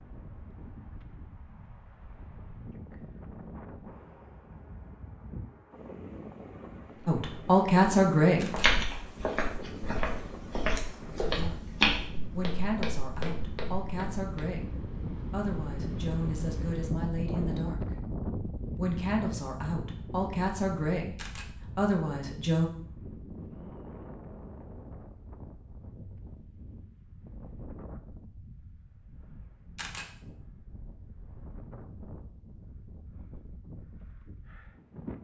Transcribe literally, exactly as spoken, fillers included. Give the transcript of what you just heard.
All cats are gray. When candles are out, all cats are gray. Otherwise, Joan is as good as my lady in the dark. When candles are out, all cats are gray. Otherwise, Joan...